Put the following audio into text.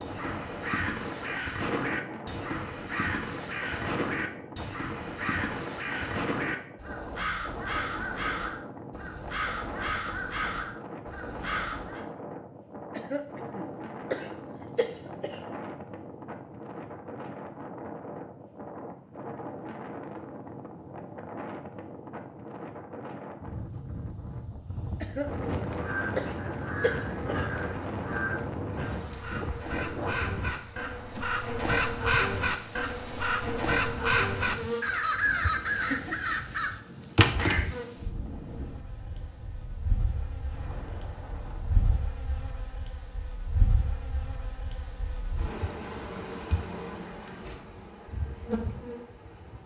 (no speech)